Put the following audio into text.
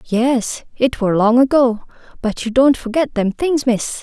Yes, it were long ago, but you don't forget them things, miss.